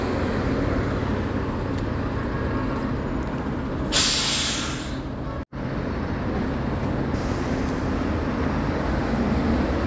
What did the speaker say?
(no speech)